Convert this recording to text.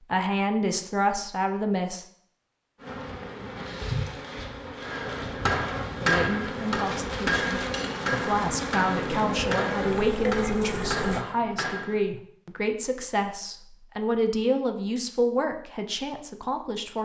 A hand is thrust out of the mist. Latent intoxication. The flask found at Calshor had awakened his interest in the highest degree. Great success, and what a deal of useful work had chance accomplished for